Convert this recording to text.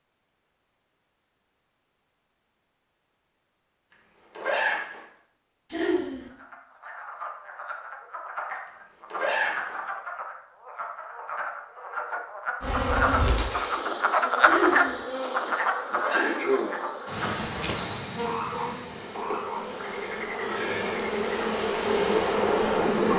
(no speech)